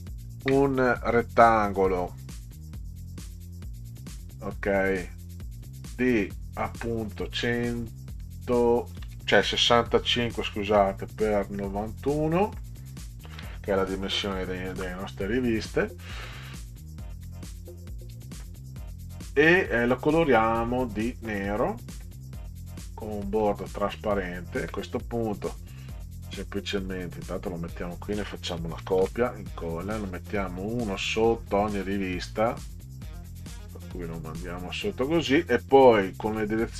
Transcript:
un rettangolo, ok, di appunto 65, scusate, per 91, che è la dimensione delle nostre riviste, e lo coloriamo di nero con un bordo trasparente. A questo punto semplicemente intanto lo mettiamo qui, ne facciamo una copia, incolla, lo mettiamo uno sotto ogni rivista, per cui lo mandiamo sotto così, e poi con le